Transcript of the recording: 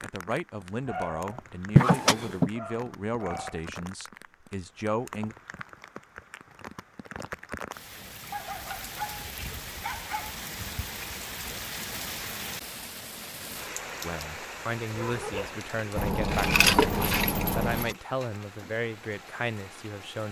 At the right of Lindaborough and nearly over the Reedville Railroad stations is Joe Ing. Well, finding Ulysses returned when I get back to him, that I might tell him of the very great kindness you have shown